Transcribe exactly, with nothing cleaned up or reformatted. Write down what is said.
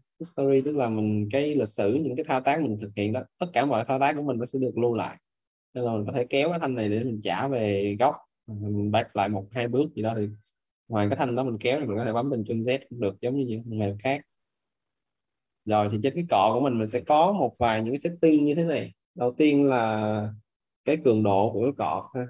History tức là mình cái lịch sử, những cái thao tác mình thực hiện đó, tất cả mọi thao tác của mình nó sẽ được lưu lại, nên là mình có thể kéo cái thanh này để mình trả về gốc, mình back lại một hai bước gì đó, thì ngoài cái thanh đó mình kéo thì mình có thể bấm bên chân Z cũng được, giống như những phần mềm khác. Rồi thì trên cái cọ của mình mình sẽ có một vài những cái setting như thế này. Đầu tiên là cái cường độ của cái cọ ha.